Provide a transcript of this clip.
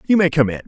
You may come in.